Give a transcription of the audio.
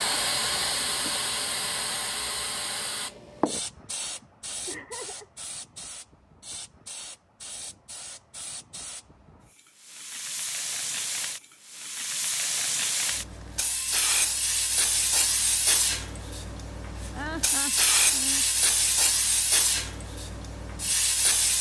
(no speech)